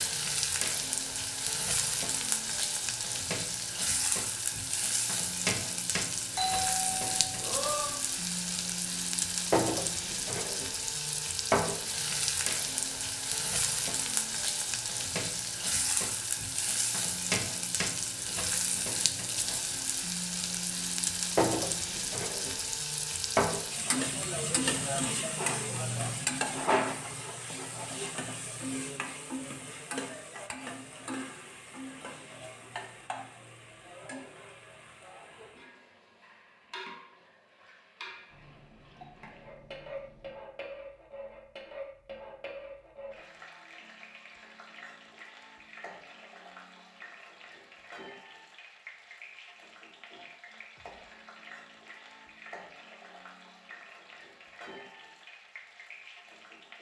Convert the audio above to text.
(no speech)